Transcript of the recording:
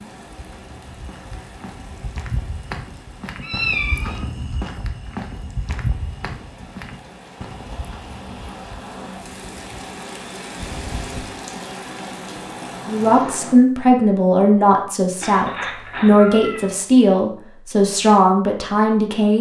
Rocks impregnable are not so stout, nor gates of steel, so strong but time decay